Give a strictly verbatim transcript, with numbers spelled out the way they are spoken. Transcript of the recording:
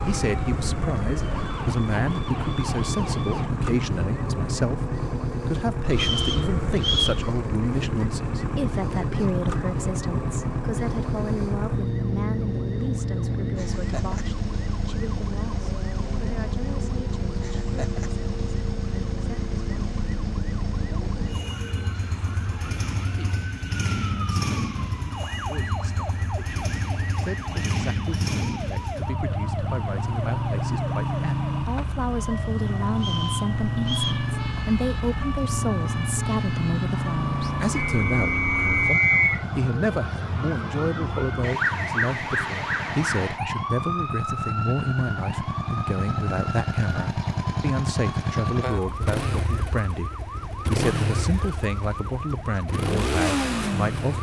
He said he was surprised that a man who could be so sensible occasionally as myself could have patience to even think of such old womanish nonsense. If at that period of her existence, Cosette had fallen in love with a man in the least unscrupulous or debauched, she would have been lost. For there are generous natures which said that exactly the same effect could be produced by writing about places quite apt. All flowers unfolded around them and sent them incense, and they opened their souls and scattered them over the flowers. As it turned out, however, he had never had a more enjoyable holiday in his life before. He said I should never regret a thing more in my life than going without that camera. It would be unsafe to travel abroad without a bottle of brandy. He said that a simple thing like a bottle of brandy in your bag might often